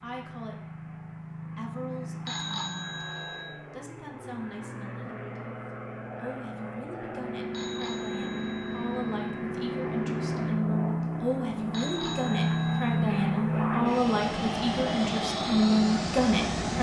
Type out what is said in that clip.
I call it Averil's Atonement. Doesn't that sound nice and alliterative? Oh, have you really begun it? Cried Diana, all alight with eager interest in the moment. Oh, have you really begun it? Cried Diana, all alight with eager interest in the moment. Begun it.